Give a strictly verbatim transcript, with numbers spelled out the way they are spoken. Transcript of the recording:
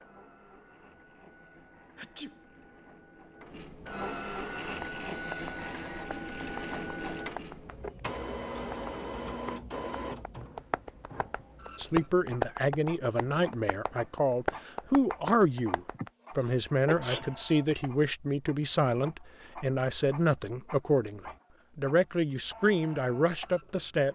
Sleeper in the agony of a nightmare, I called, "Who are you?" From his manner, I could see that he wished me to be silent, and I said nothing accordingly. Directly you screamed, I rushed up the steps.